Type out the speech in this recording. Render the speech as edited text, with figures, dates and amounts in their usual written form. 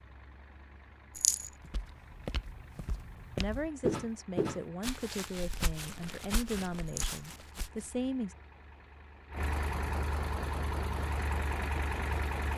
Whenever existence makes it one particular thing under any denomination, the same